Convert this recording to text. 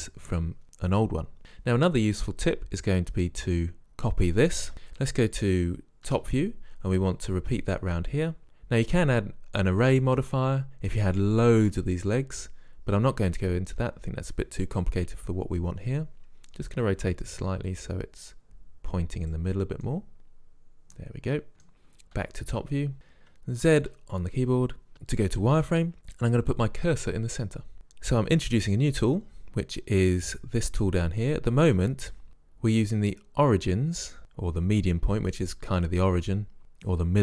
from an old one. Now another useful tip is going to be to copy this. Let's go to top view and we want to repeat that round here. Now you can add an array modifier if you had loads of these legs, but I'm not going to go into that. I think that's a bit too complicated for what we want here. Just going to rotate it slightly so it's pointing in the middle a bit more. There we go. Back to top view. Z on the keyboard to go to wireframe, and I'm going to put my cursor in the center. So I'm introducing a new tool, which is this tool down here. At the moment, we're using the origins, or the median point, which is kind of the origin, or the middle